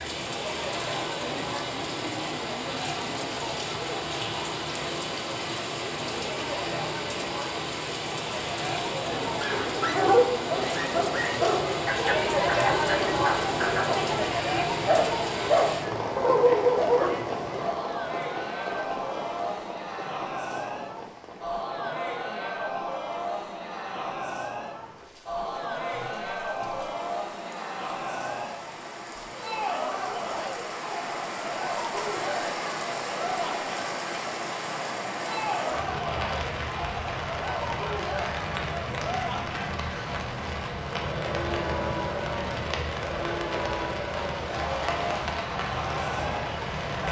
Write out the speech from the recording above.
(no speech)